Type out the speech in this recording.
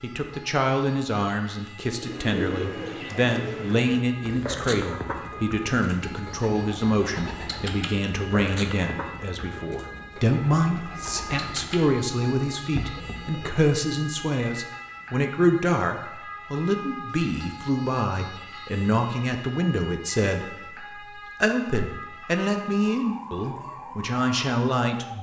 He took the child in his arms and kissed it tenderly. Then, laying it in its cradle, he determined to control his emotion and began to reign again as before. Don't mind stamps furiously with his feet and curses and swears. When it grew dark, a little bee flew by, and knocking at the window it said, "Open and let me in, which I shall light